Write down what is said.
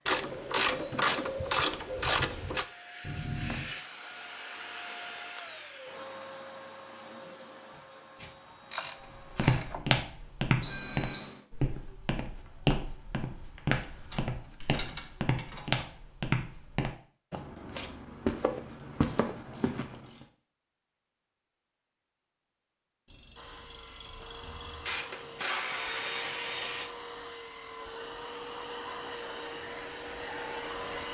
(no speech)